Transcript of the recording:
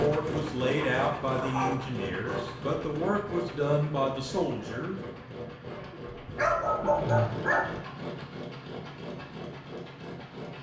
fort was laid out by the engineers, but the work was done by the soldiers.